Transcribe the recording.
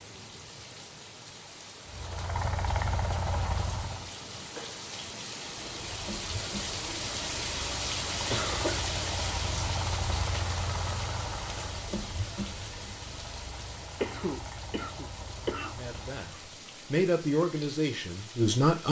Made up the organization who's not